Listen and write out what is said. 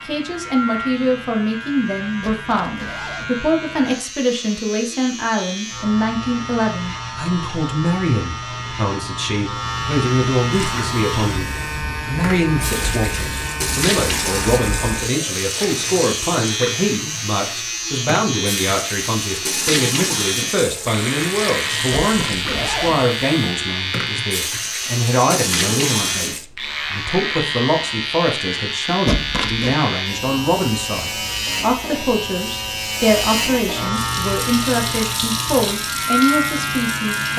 Cages and material for making them were found. Report of an expedition to Laysan Island in 1911. I'm called Marion, answered she, closing the door ruthlessly upon me. Marion Fitzwalter. Camillo told Robin confidentially a full score of times that he, March, was bound to win the archery contest, being admittedly the first bowman in the world. For Warrington, a squire of Gamel's man, was there, and had eyed him malevolently. The talk with the Locksley foresters had shown him to be now ranged on Robin's side. After the poachers, their operations were interrupted in full. Any of the species